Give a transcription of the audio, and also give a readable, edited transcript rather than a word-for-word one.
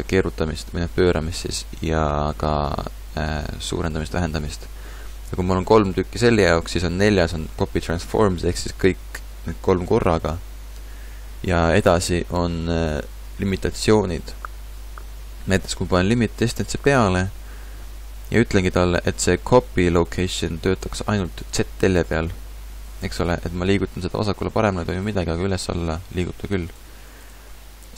keerutamist või pööramist siis ja ka suurendamist, vähendamist. Ja kui mul on 3 tükki selle jaoks, siis on 4 on copy transforms ehk siis kõik need 3 korraga. Ja edasi on limitatsioonid. Näiteks kui panen limit distance peale ja ütlengi talle, et see copy location töötaks ainult Z-telje peal. Eks ole, et ma liigutan seda vasakule paremale, ei toimu midagi, aga üles alla liiguta küll.